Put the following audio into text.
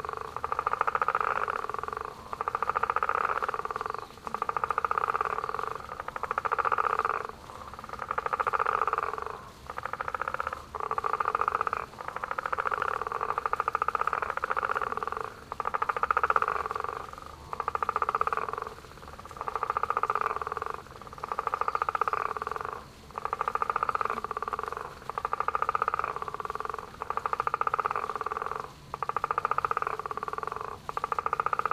(no speech)